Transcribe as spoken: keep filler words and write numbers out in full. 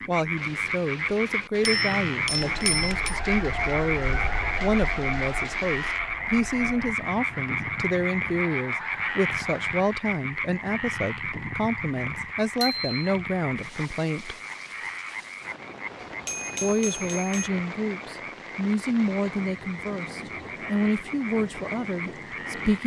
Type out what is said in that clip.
while he bestowed those of greater value on the two most distinguished warriors, one of whom was his host, he seasoned his offerings to their inferiors with such well-timed and apposite compliments as left them no ground of complaint. Warriors were lounging in groups, musing more than they conversed, and when a few words were uttered, speaking